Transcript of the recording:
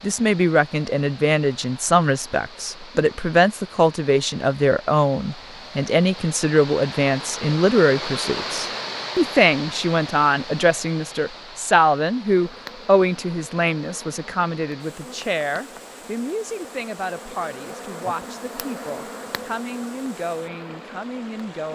This may be reckoned an advantage in some respects, but it prevents the cultivation of their own and any considerable advance in literary pursuits. One thing, she went on, addressing Mr. Salvin, who, owing to his lameness, was accommodated with a chair. The amusing thing about a party is to watch the people coming and going,